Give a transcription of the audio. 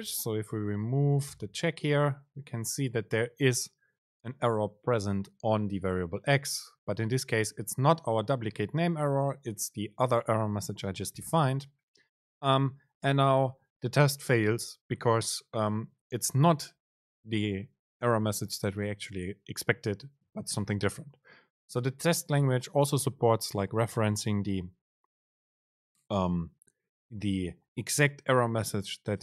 So if we remove the check here, we can see that there is an error present on the variable x, but in this case it's not our duplicate name error, it's the other error message I just defined. And now the test fails because it's not the error message that we actually expected, but something different. So the test language also supports like referencing the exact error message that